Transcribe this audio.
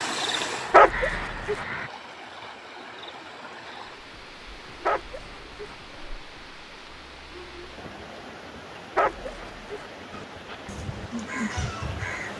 (no speech)